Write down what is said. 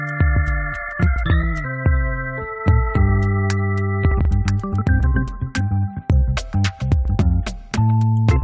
(no speech)